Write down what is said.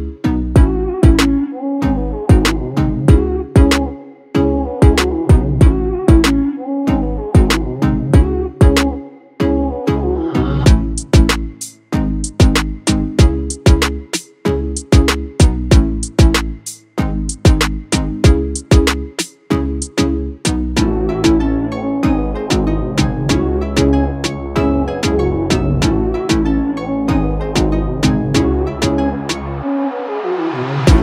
(no speech)